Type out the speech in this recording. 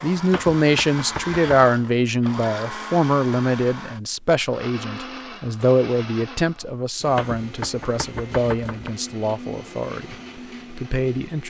These neutral nations treated our invasion by our former limited and special agent as though it were the attempt of a sovereign to suppress a rebellion against lawful authority, to pay the